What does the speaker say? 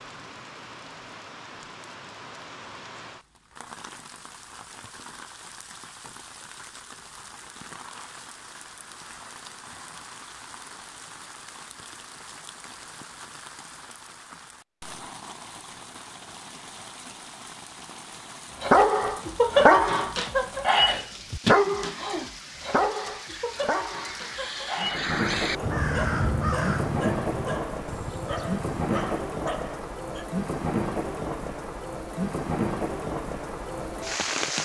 (no speech)